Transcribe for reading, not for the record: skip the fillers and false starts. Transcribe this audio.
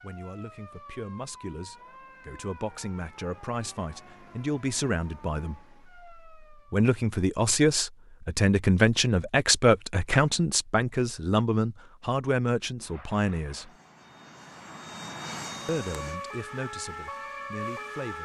When you are looking for pure musculars, go to a boxing match or a prize fight and you'll be surrounded by them. When looking for the osseous, attend a convention of expert accountants, bankers, lumbermen, hardware merchants or pioneers. Third element, if noticeable, merely flavour.